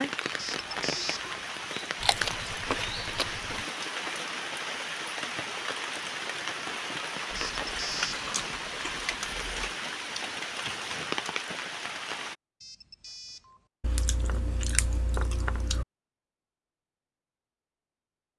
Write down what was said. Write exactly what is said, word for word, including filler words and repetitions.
(no speech)